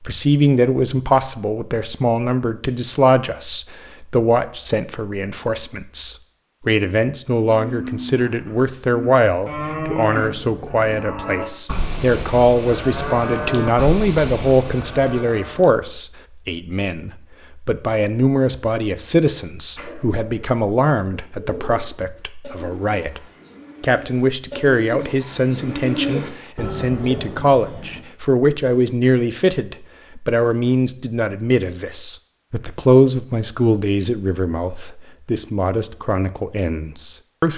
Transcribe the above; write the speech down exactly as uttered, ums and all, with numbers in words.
Perceiving that it was impossible with their small number to dislodge us, the watch sent for reinforcements. Great events no longer considered it worth their while to honor so quiet a place. Their call was responded to not only by the whole constabulary force, eight men, but by a numerous body of citizens who had become alarmed at the prospect of a riot. Captain wished to carry out his son's intention and send me to college, for which I was nearly fitted, but our means did not admit of this. With the close of my school days at Rivermouth, this modest chronicle ends. First